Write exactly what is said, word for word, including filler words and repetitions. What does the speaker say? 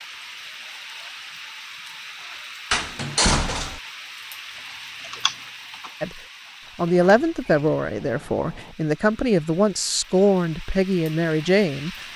On the eleventh of February, therefore, in the company of the once scorned Peggy and Mary Jane,